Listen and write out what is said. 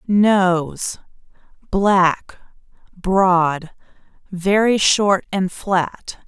Nose, black, broad, very short and flat.